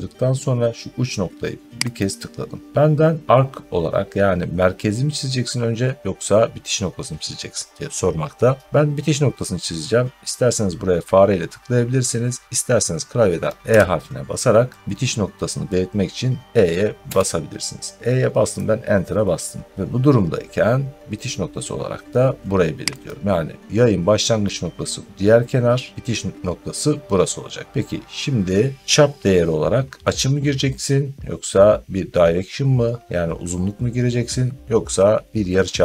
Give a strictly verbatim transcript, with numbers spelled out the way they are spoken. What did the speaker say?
tıkladıktan sonra şu uç noktayı bir kez tıkladım. Benden arc olarak yani merkezi mi çizeceksin önce yoksa bitiş noktasını mı çizeceksin diye sormakta. Ben bitiş noktasını çizeceğim. İsterseniz buraya fareyle tıklayabilirsiniz. İsterseniz klavyeden E harfine basarak bitiş noktasını belirtmek için E'ye basabilirsiniz. E'ye bastım, ben Enter'a bastım. Ve bu durumdayken bitiş noktası olarak da burayı belirtiyorum. Yani yayın başlangıç noktası diğer kenar, bitiş noktası burası olacak. Peki şimdi çap değeri olarak açı mı gireceksin yoksa bir direction mı yani uzunluk mu gireceksin yoksa bir yarıçap